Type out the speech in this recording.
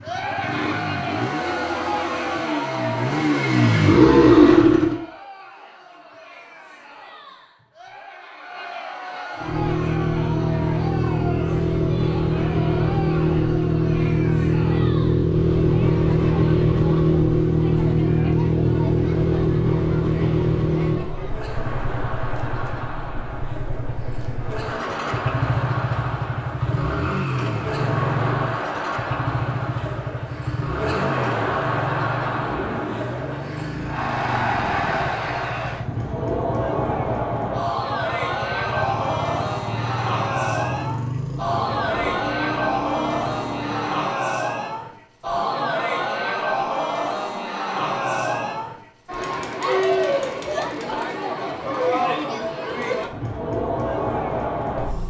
(no speech)